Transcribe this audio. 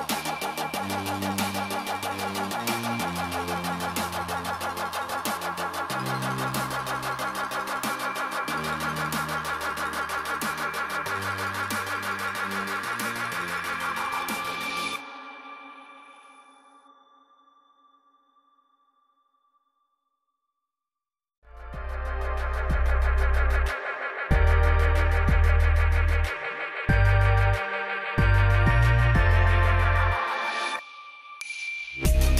(no speech)